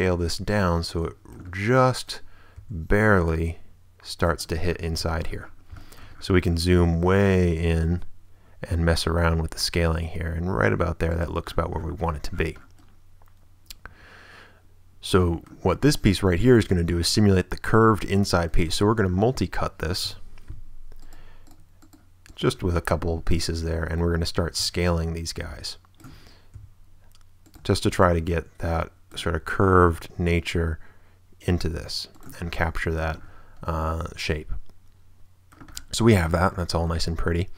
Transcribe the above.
scale this down so it just barely starts to hit inside here. So we can zoom way in and mess around with the scaling here, and right about there, that looks about where we want it to be. So what this piece right here is going to do is simulate the curved inside piece. So we're going to multi-cut this just with a couple pieces there, and we're going to start scaling these guys just to try to get that sort of curved nature into this and capture that shape. So we have that. That's all nice and pretty.